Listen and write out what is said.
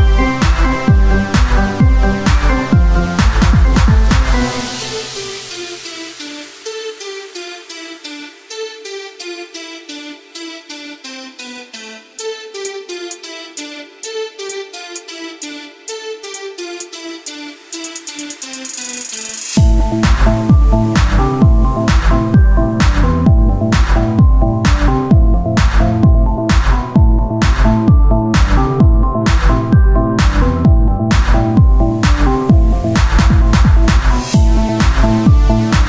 (no speech)